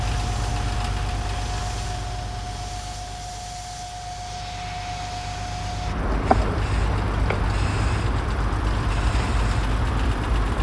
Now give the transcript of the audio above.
(no speech)